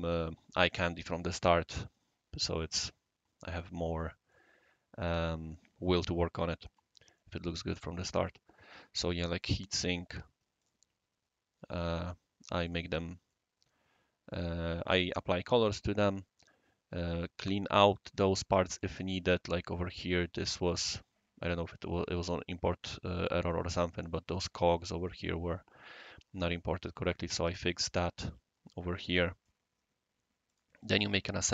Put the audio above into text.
eye candy from the start, so I have more will to work on it if it looks good from the start. So yeah, like heatsink, I make them, I apply colors to them, clean out those parts if needed. Like over here, this was, I don't know if it was on import error or something, but those cogs over here were not imported correctly, so I fixed that over here. Then you make an assembly